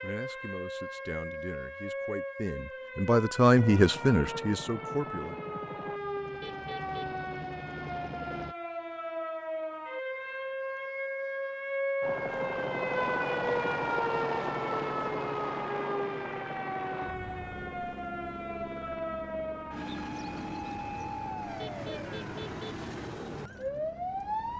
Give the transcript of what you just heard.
When an Eskimo sits down to dinner, he is quite thin, and by the time he has finished, he is so corpulent.